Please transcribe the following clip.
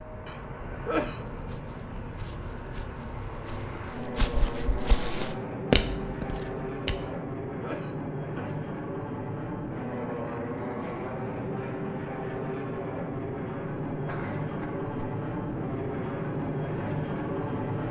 (no speech)